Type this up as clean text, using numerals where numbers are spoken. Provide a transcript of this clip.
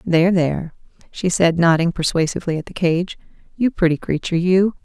"There, there," she said, nodding persuasively at the cage. "You pretty creature, you.